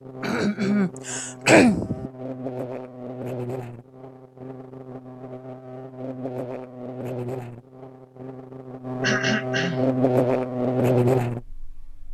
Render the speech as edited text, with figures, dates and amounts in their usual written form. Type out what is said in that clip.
(no speech)